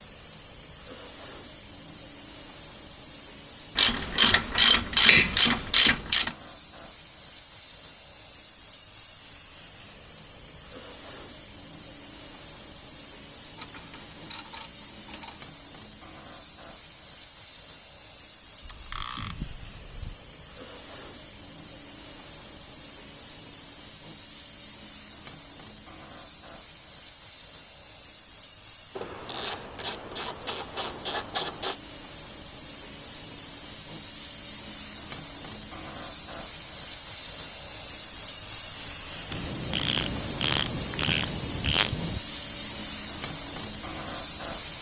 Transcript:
(no speech)